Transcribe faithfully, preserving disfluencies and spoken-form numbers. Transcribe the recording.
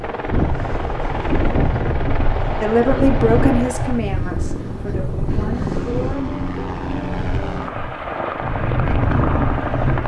Deliberately broken his commandments for the one